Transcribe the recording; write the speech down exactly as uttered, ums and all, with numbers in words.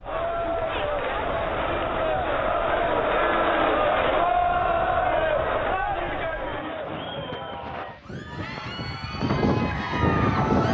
(no speech)